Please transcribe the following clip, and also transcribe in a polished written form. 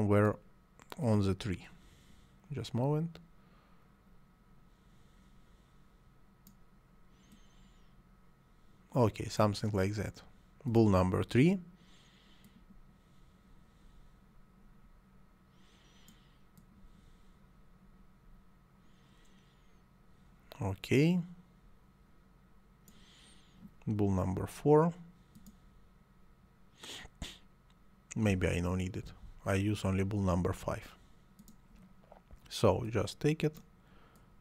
were on the tree. Just a moment. Okay, something like that. Bool number 3. Okay. Bool number 4. Maybe I don't need it. I use only bool number 5. So just take it,